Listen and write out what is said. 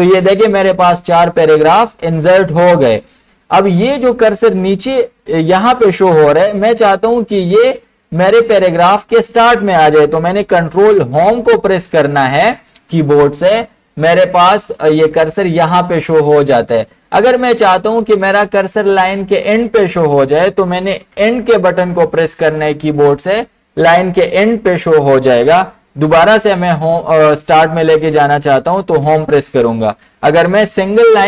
तो ये देखिए मेरे पास 4 पैराग्राफ इंसर्ट हो गए। अब ये जो कर्सर नीचे यहां पे शो हो रहा है, मैं चाहता हूं कि ये मेरे पैराग्राफ के स्टार्ट में आ जाए, तो मैंने कंट्रोल होम को प्रेस करना है कीबोर्ड से, मेरे पास ये कर्सर यहां पे शो हो जाता है। अगर मैं चाहता हूं कि मेरा कर्सर लाइन के एंड पे शो हो जाए, तो मैंने एंड के बटन को प्रेस करना है कीबोर्ड से, लाइन के एंड पे शो हो जाएगा। दोबारा से मैं होम स्टार्ट में लेके जाना चाहता हूं तो होम प्रेस करूंगा। अगर मैं सिंगल लाइन